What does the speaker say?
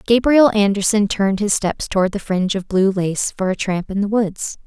Gabriel Anderson turned his steps toward the fringe of blue lace for a tramp in the woods.